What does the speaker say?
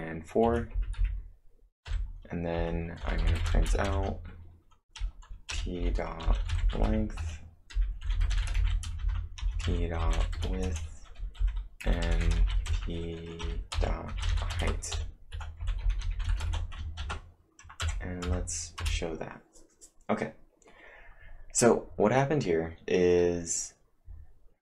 and 4. And then I'm going to print out t.length, t.width, and t.height. And let's show that. Okay. So what happened here is